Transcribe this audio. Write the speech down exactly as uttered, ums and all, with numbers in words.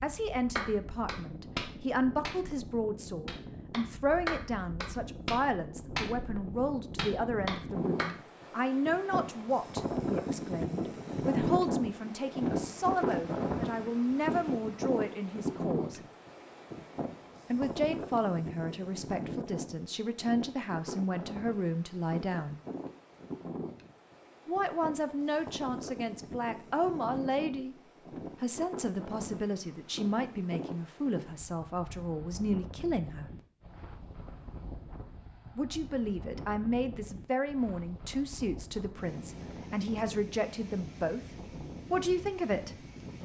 As he entered the apartment, he unbuckled his broadsword, and throwing it down with such violence that the weapon rolled to the other end of the room, "I know not what," he exclaimed, "withholds me from taking a solemn oath that I will never more draw it in his cause." And with Jane following her at a respectful distance, she returned to the house and went to her room to lie down. "White ones have no chance against black, oh my lady!" Her sense of the possibility that she might be making a fool of herself after all was nearly killing her. "Would you believe it, I made this very morning two suits to the prince, and he has rejected them both. What do you think of it?"